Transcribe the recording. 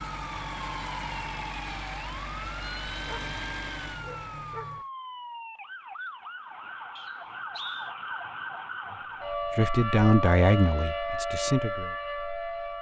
Drifted down diagonally, it's disintegrated.